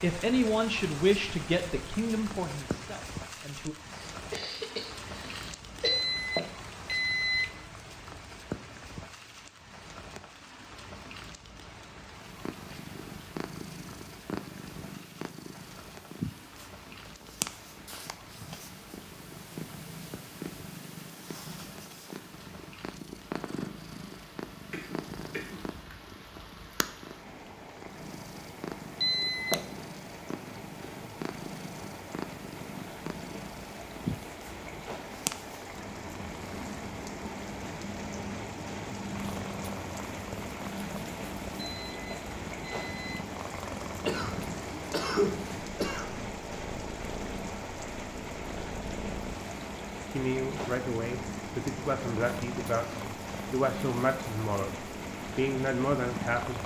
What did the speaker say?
If anyone should wish to get the kingdom for himself and to... He knew right away that it wasn't that easy, but it was so much smaller, being not more than half